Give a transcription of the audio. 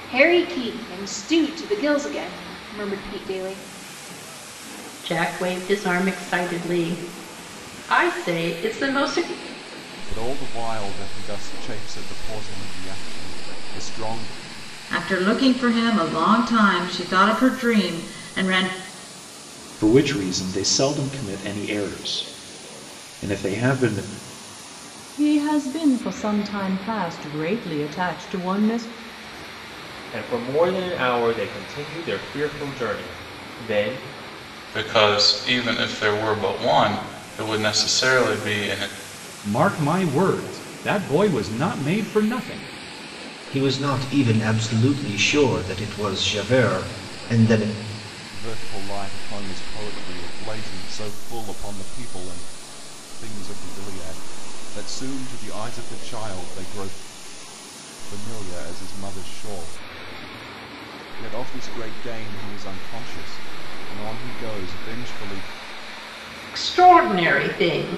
Harry Keene and stewed to the gills again, murmured Pete Daly. Jack waved his arm excitedly. I say it's the most... But all the while that he thus chafes at the pausing of the action, the strong... After looking for him a long time, she thought of her dream and ran... For which reason they seldom commit any errors. And if they have been... He has been for some time past greatly attached to one Miss... And for more than an hour they continued their fearful journey. Then... Because even if there were but one, it would necessarily be in it. Mark my words, that boy was not made for nothing. He was not even absolutely sure that it was Javert, and that it... Vertical light upon his poetry blazing so full upon the people and things of the Iliad, that soon to the eyes of the child they grow familiar as his mother's shawl. Yet of this great game he is unconscious, and on he goes vengefully. Extraordinary thing.